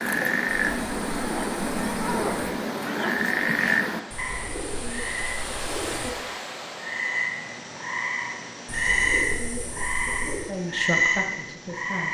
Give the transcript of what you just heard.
Then shrunk back into his house.